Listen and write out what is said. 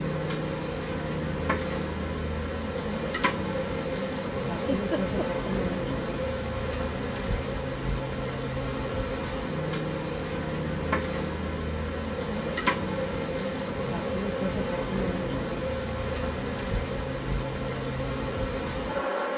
(no speech)